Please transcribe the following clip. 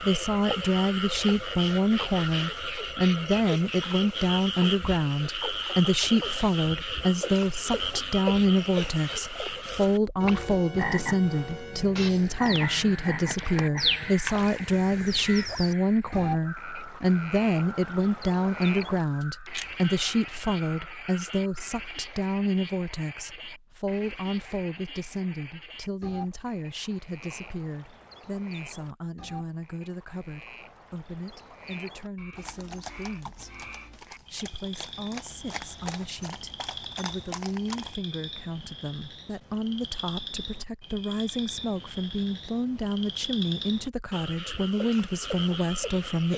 They saw it drag the sheep by one corner, and then it went down underground, and the sheep followed as though sucked down in a vortex. Fold on fold it descended, till the entire sheet had disappeared. They saw it drag the sheep by one corner, and then it went down underground, and the sheep followed as though sucked down in a vortex. Fold on fold it descended, till the entire sheet had disappeared. Then they saw Aunt Joanna go to the cupboard, open it, and return with the silver spoons. She placed all 6 on the sheet, and with a lean finger counted them, set on the top to protect the rising smoke from being blown down the chimney into the cottage when the wind was from the west or from the